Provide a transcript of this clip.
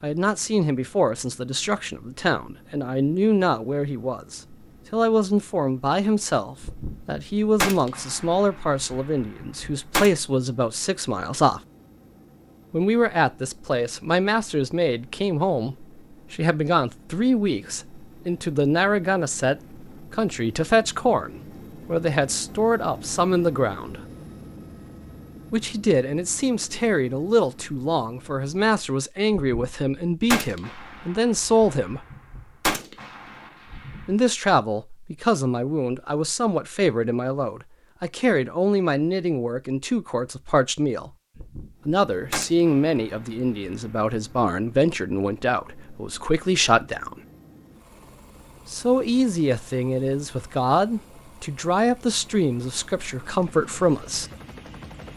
I had not seen him before since the destruction of the town, and I knew not where he was, till I was informed by himself that he was amongst a smaller parcel of Indians, whose place was about 6 miles off. When we were at this place, my master's maid came home. She had been gone 3 weeks into the Narragansett country to fetch corn, where they had stored up some in the ground. Which he did, and it seems tarried a little too long, for his master was angry with him and beat him, and then sold him. In this travel, because of my wound, I was somewhat favored in my load. I carried only my knitting work and 2 quarts of parched meal. Another, seeing many of the Indians about his barn, ventured and went out, but was quickly shot down. So easy a thing it is with God to dry up the streams of Scripture comfort from us.